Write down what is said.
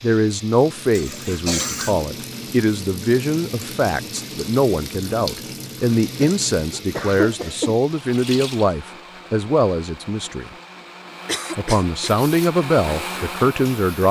There is no faith, as we used to call it. It is the vision of facts that no one can doubt. And the incense declares the sole divinity of life, as well as its mystery. Upon the sounding of a bell, the curtains are drawn.